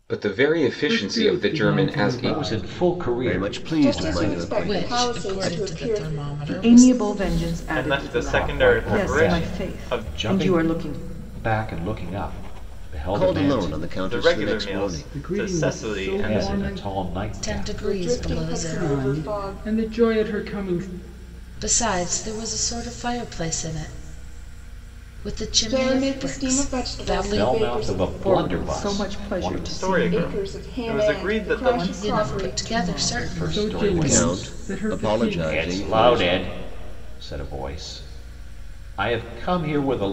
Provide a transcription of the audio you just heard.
But the very efficiency of the German as a was in full career. Very much pleased with my new acquaintance. The amiable vengeance added. And that's the secondary preparation of jumping. And you are looking back and looking up. Called alone on the Countess the next morning. To Cecily and in a tall nightcap. 10 degrees below zero. And the joy at her coming. Besides, there was a sort of fireplace in it, with the chimney of bricks. Bellmouth of a blunderbuss. So much pleasure to see acres of ham. It was agreed that the enough put together, certainly. The Count, apologizing. It's loud, Ed, said a voice. I have come here with a